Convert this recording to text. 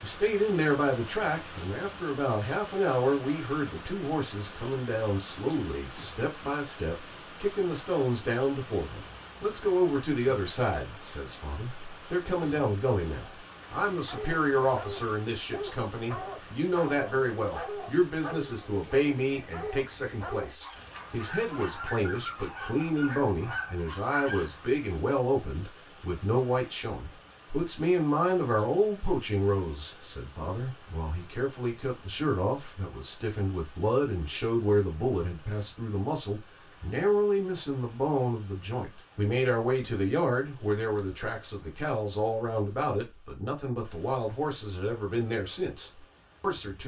Stayed in there by the track, and after about half an hour we heard the 2 horses coming down slowly, step by step, kicking the stones down before them. "Let's go over to the other side," says Father. "They're coming down the gully now. I'm the superior officer in this ship's company. You know that very well. Your business is to obey me and take second place." His head was plainish but clean and bony, and his eye was big and well opened, with no white showing. "Puts me in mind of our old poaching Rose," said Father, while he carefully cut the shirt off that was stiffened with blood and showed where the bullet had passed through the muscle, narrowly missing the bone of the joint. We made our way to the yard, where there were the tracks of the cows all round about it, but nothing but the wild horses had ever been there since. A horse or 2